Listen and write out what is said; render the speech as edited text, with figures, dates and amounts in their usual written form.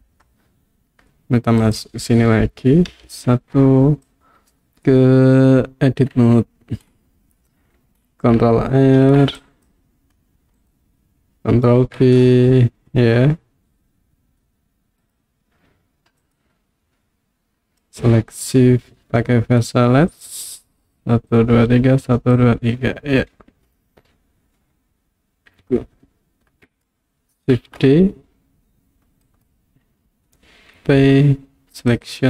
Kita masuk sini lagi, satu ke edit mode, Ctrl R, Ctrl V ya, seleksi pakai face select 1 2 3 1 2 3 ya, Shift D, P selection